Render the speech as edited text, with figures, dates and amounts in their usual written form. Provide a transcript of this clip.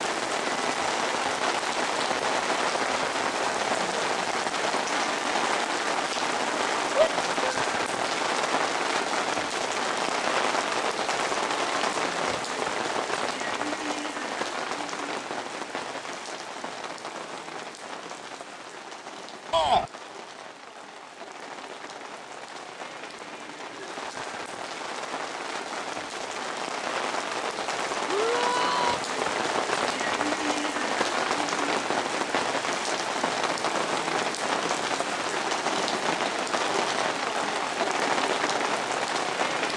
(no speech)